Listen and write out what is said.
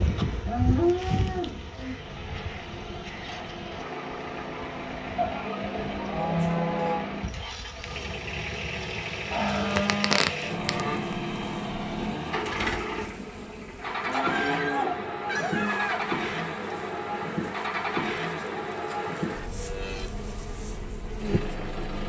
(no speech)